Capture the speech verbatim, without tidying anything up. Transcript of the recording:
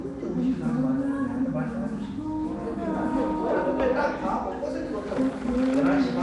(no speech)